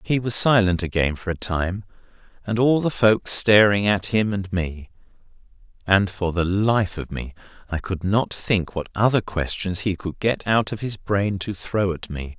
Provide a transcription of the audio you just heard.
He was silent again for a time, and all the folks staring at him and me. And for the life of me, I could not think what other questions he could get out of his brain to throw at me.